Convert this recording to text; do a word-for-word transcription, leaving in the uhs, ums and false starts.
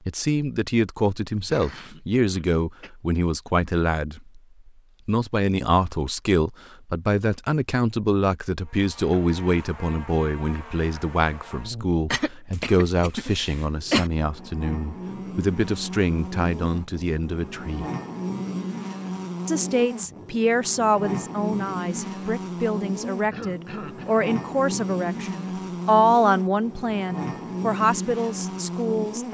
It seemed that he had caught it himself, years ago, when he was quite a lad. Not by any art or skill, but by that unaccountable luck that appears to always wait upon a boy when he plays the wag from school and goes out fishing on a sunny afternoon, with a bit of string tied on to the end of a tree. Estates, Pierre saw with his own eyes brick buildings erected or in course of erection, all on one plan, for hospitals, schools,